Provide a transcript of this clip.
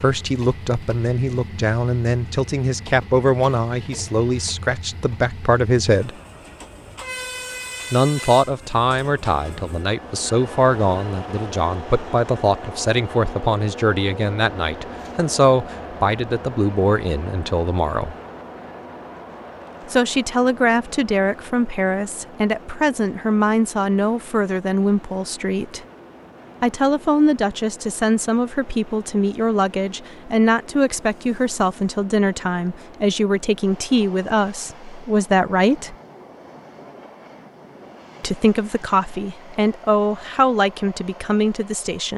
First he looked up, and then he looked down, and then, tilting his cap over one eye, he slowly scratched the back part of his head. None thought of time or tide till the night was so far gone that Little John put by the thought of setting forth upon his journey again that night, and so bided at the Blue Boar Inn until the morrow. So she telegraphed to Derek from Paris, and at present her mind saw no further than Wimpole Street. I telephoned the Duchess to send some of her people to meet your luggage, and not to expect you herself until dinner time, as you were taking tea with us. Was that right? To think of the coffee, and oh, how like him to be coming to the station.